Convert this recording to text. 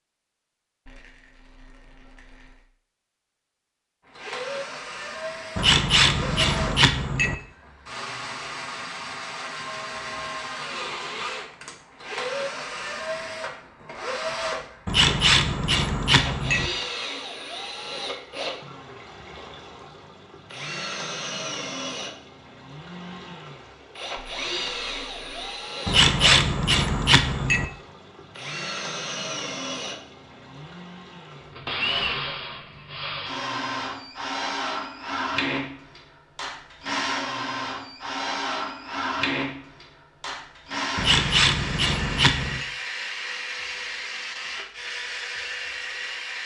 (no speech)